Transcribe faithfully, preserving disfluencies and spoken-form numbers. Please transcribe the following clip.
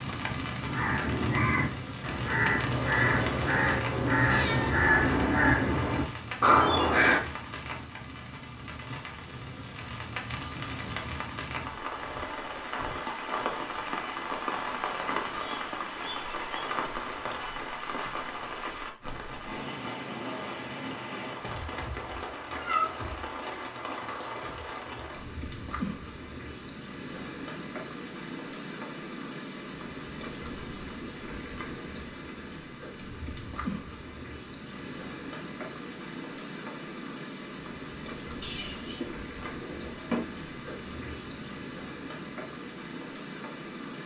(no speech)